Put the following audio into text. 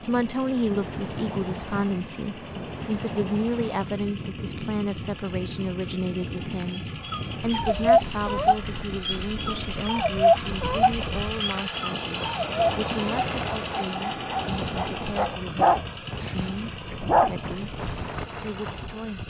To Montoni he looked with equal despondency, since it was nearly evident that this plan of separation originated with him, and it was not probable that he would relinquish his own views to entreaties or remonstrances, which he must have foreseen and had been prepared to resist. Said he, they will destroy his